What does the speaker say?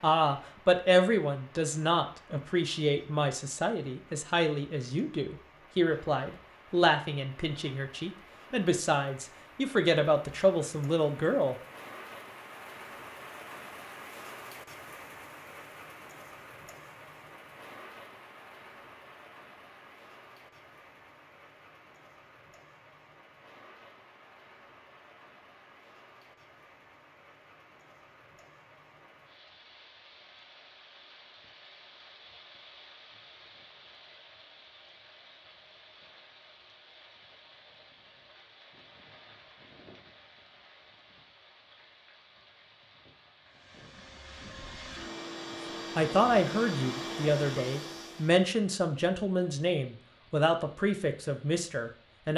Ah, but everyone does not appreciate my society as highly as you do, he replied, laughing and pinching her cheek. And besides, you forget about the troublesome little girl. I thought I heard you, the other day, mention some gentleman's name without the prefix of Mr., and